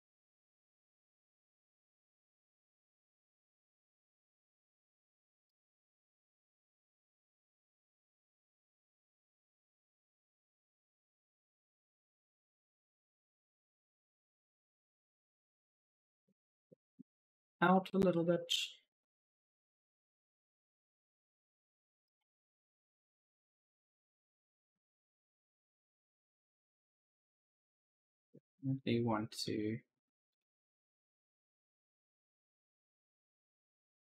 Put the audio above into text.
Out a little bit. Maybe want to